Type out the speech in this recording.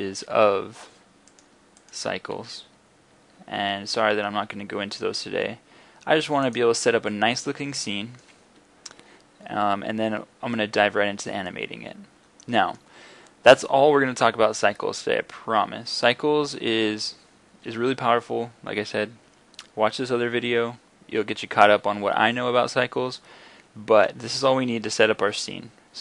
is of cycles. And sorry that I'm not going to go into those today. I just want to be able to set up a nice looking scene, and then I'm going to dive right into animating it. Now, that's all we're going to talk about cycles today, I promise. Cycles is really powerful. Like I said, watch this other video. You'll get you caught up on what I know about cycles, but this is all we need to set up our scene.